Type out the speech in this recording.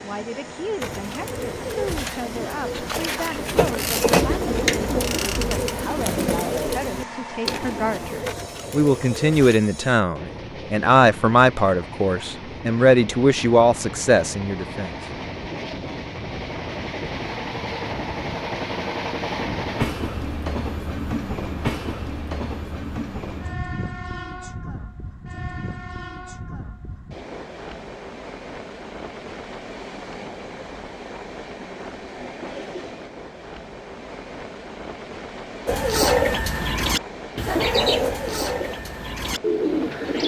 Why did Achilles and Hector fill each other up with that sword to take her garters? We will continue it in the town, and I, for my part, of course, am ready to wish you all success in your defense.